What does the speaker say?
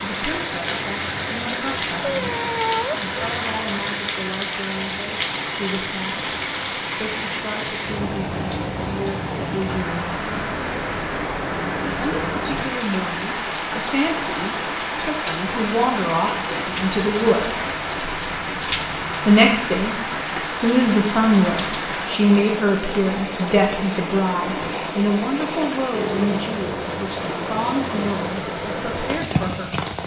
To wander off into the wood. The next day, as soon as the sun rose, she made her appearance, decked as a bride, in a wonderful robe and jewels which the Fond Gnome had prepared for her.